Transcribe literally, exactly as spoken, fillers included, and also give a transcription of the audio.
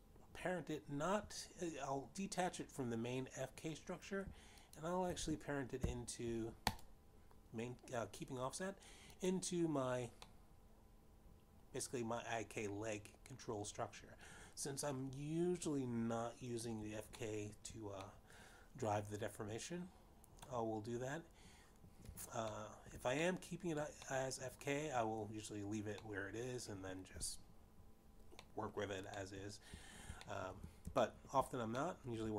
parent it not, I'll detach it from the main F K structure, and I'll actually parent it into main uh, keeping offset into my basically my I K leg control structure. Since I'm usually not using the F K to uh, drive the deformation, I will do that. Uh, if I am keeping it as F K, I will usually leave it where it is and then just work with it as is. Um, but often I'm not. I'm usually